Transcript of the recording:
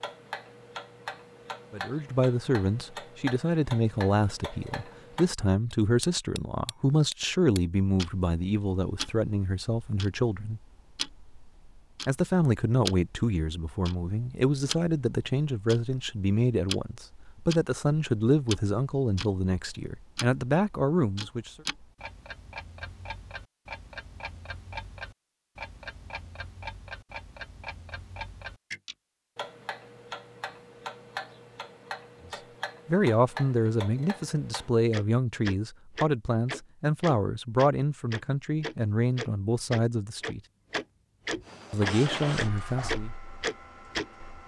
But urged by the servants, she decided to make a last appeal, this time to her sister-in-law, who must surely be moved by the evil that was threatening herself and her children. As the family could not wait 2 years before moving, it was decided that the change of residence should be made at once, but that the son should live with his uncle until the next year, and at the back are rooms which serve. Very often there is a magnificent display of young trees, potted plants, and flowers brought in from the country and ranged on both sides of the street. The geisha and her fancy